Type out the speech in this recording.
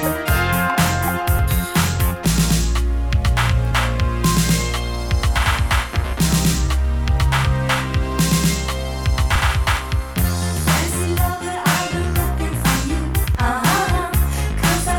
(no speech)